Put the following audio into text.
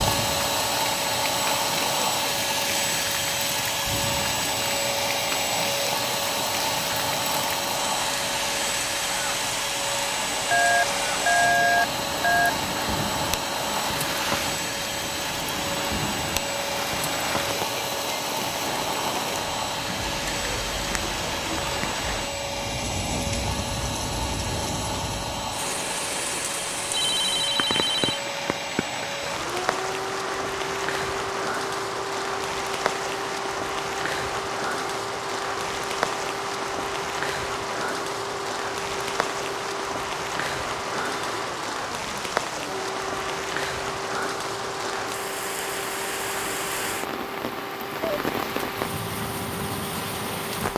(no speech)